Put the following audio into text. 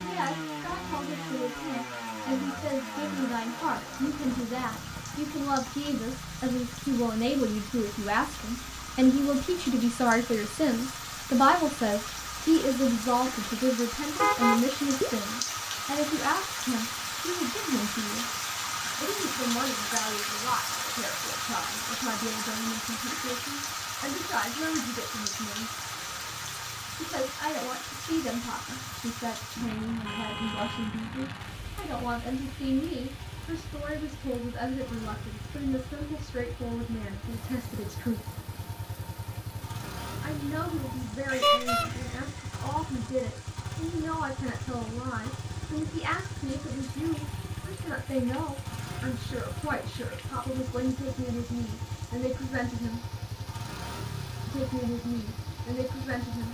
Yes, God calls us to repent, as he says, give me thine heart. You can do that. You can love Jesus, at least he will enable you to if you ask him, and he will teach you to be sorry for your sins. The Bible says he is exalted to give repentance and remission of sins, and if you ask him, he will give them to you. It isn't the money values a lot compared to a child, replied the old gentleman contemptuously. And besides, where would you get so much money? Because I don't want to see them, Papa, she said, hanging her head and blushing deeply. I don't want them to see me. Her story was told with evident reluctance, but in a simple, straightforward manner that attested its truth. I know he will be very angry and ask all who did it, and you know I cannot tell a lie. And if he asks me if it was you, I cannot say no. I'm sure, quite sure, Papa was going to take me on his knee, and they prevented him.